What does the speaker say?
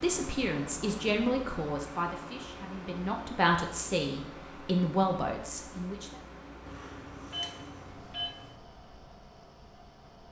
This appearance is generally caused by the fish having been knocked about at sea in the wellboats in which they